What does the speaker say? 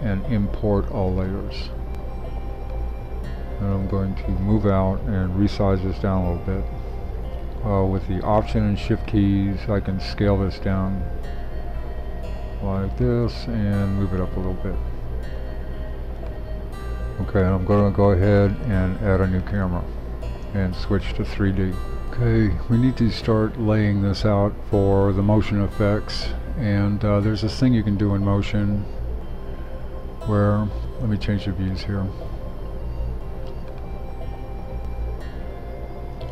and import all layers. And I'm going to move out and resize this down a little bit. With the Option and Shift keys, I can scale this down like this and move it up a little bit. Okay, and I'm going to go ahead and add a new camera and switch to 3D. Okay, we need to start laying this out for the motion effects, and there's this thing you can do in Motion where, let me change the views here.